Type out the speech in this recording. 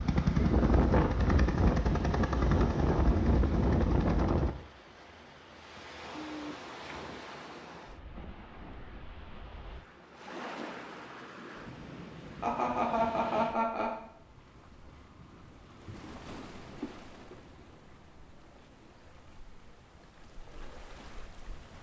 (no speech)